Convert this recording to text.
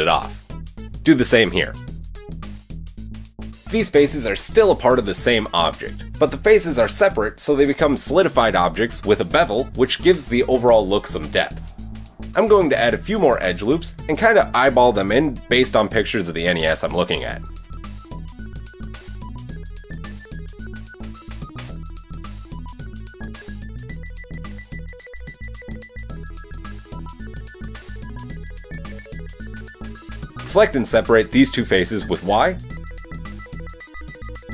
it off. Do the same here. These faces are still a part of the same object, but the faces are separate so they become solidified objects with a bevel, which gives the overall look some depth. I'm going to add a few more edge loops and kinda eyeball them in based on pictures of the NES I'm looking at. Select and separate these two faces with Y,